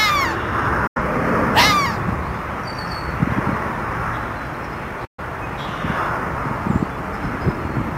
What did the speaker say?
(no speech)